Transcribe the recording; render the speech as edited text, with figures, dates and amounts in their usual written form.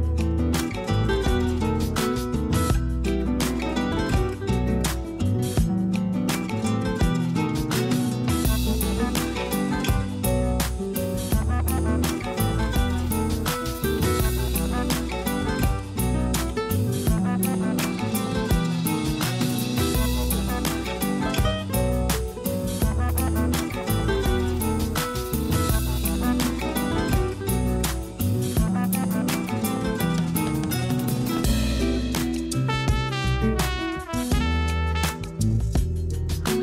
(no speech)